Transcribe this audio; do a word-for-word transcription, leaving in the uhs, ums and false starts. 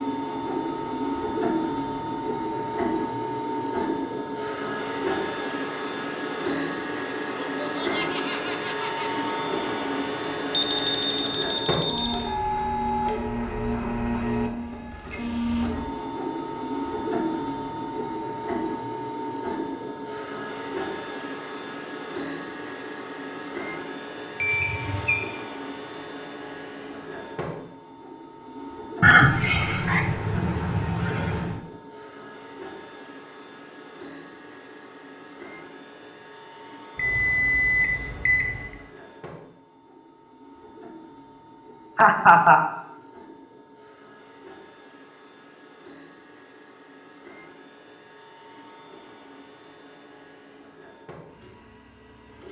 (no speech)